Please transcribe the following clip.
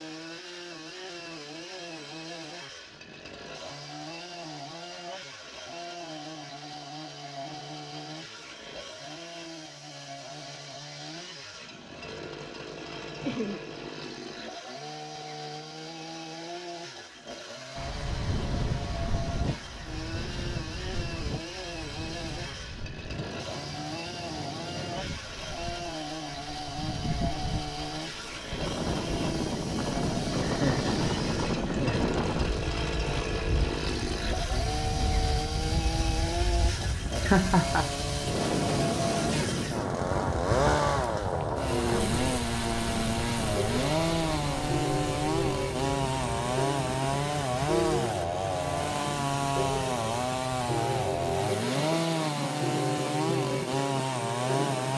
(no speech)